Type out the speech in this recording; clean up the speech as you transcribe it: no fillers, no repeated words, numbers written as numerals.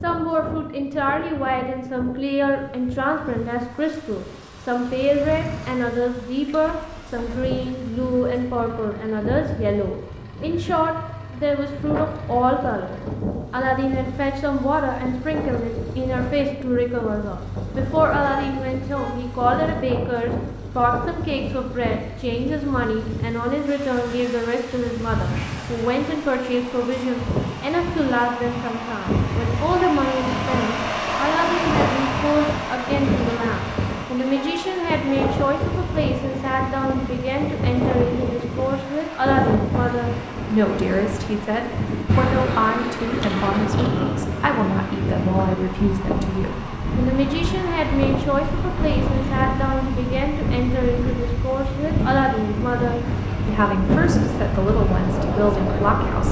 Some bore fruit entirely white and some clear and transparent as crystal, some pale red and others deeper, some green, blue, and purple, and others yellow. In short, there was fruit of all colors. Aladdin went fetch some water and sprinkled it in her face to recover her. Before Aladdin went home, he called at a baker's, bought some cakes of bread, changed his money, and on his return gave the rest to his mother, who went and purchased provisions enough to last them some time. When all the money was spent, Aladdin had recourse again to the lamp. When the magician had made choice of a place and sat down, he began to enter into discourse with Aladdin's mother. "No, dearest," he said, "for though I too am fond of sweetmeats, I will not eat them while I refuse them to you." When the magician had made choice of a place and sat down, he began to enter into discourse with Aladdin's mother. Having first set the little ones to build a blockhouse